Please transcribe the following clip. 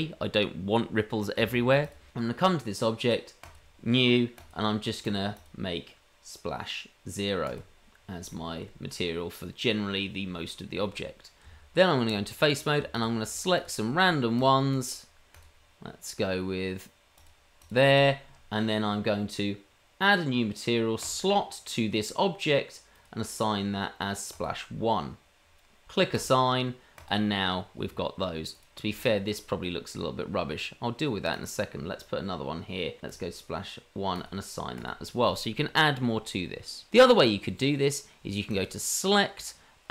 I don't want ripples everywhere. I'm going to come to this object, new, and I'm just going to make splash 0 as my material for generally the most of the object. Then I'm going to go into face mode and I'm going to select some random ones. Let's go with there, and then I'm going to add a new material slot to this object and assign that as splash 1. Click assign, and now we've got those. To be fair, this probably looks a little bit rubbish. I'll deal with that in a second. Let's put another one here. Let's go splash 1 and assign that as well. So you can add more to this. The other way you could do this is you can go to select